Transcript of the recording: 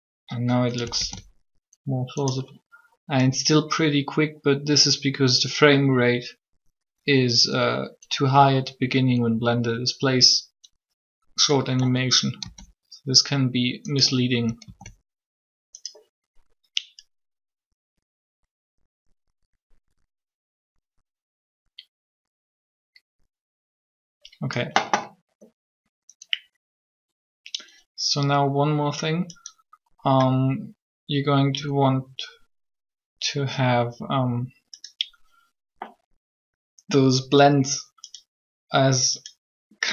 and now it looks more plausible. And it's still pretty quick, but this is because the frame rate is too high at the beginning when Blender displays short animation. So this can be misleading. Okay. So now one more thing. You're going to want to have those blends as